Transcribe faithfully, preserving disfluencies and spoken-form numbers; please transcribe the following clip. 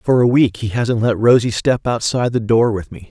For a week, he hasn't let Rosie step outside the door with me.